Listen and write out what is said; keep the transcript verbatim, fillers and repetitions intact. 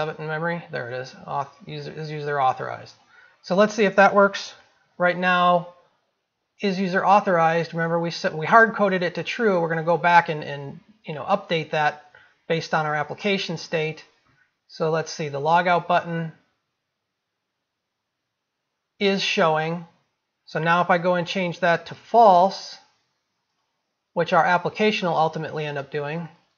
have it in memory. There it is. Auth user, is user authorized. So let's see if that works. Right now, is user authorized? Remember, we set, we hard coded it to true. We're going to go back and, and you know update that based on our application state. So let's see. The logout button is showing. So now if I go and change that to false, which our application will ultimately end up doing,